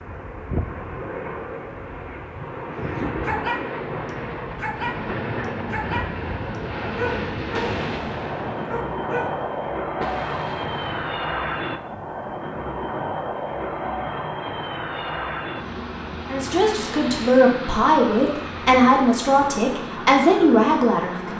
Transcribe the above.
It's just good to wear a pilot and hide in a straw tick, and then your rag ladder could